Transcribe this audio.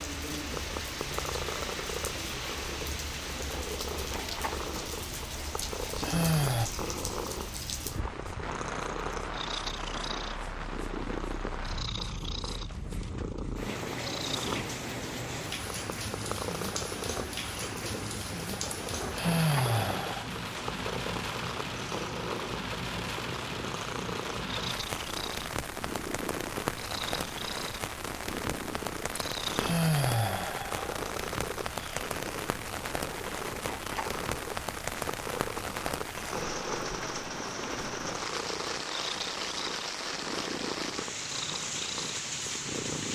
(no speech)